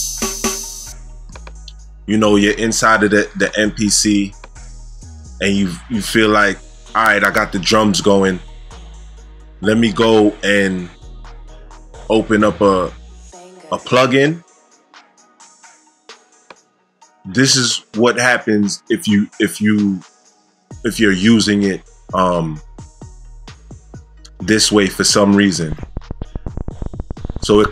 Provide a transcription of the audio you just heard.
you know, you're inside of the MPC and you feel like, all right, I got the drums going. Let me go and open up a plugin. This is what happens if you're using it this way for some reason. So it